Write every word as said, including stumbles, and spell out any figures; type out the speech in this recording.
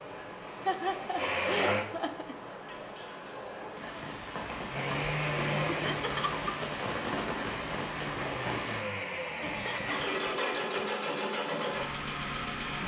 Uh,